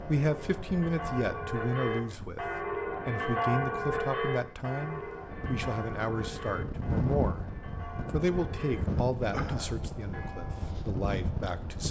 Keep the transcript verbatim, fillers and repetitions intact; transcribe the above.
We have fifteen minutes yet to win or lose with, and if we gain the cliff top in that time, we shall have an hour's start, or more, for they will take all that to search the undercliff, the life back to